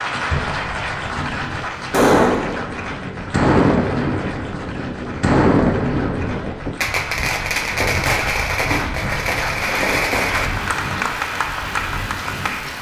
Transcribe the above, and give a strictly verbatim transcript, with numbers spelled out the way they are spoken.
(no speech)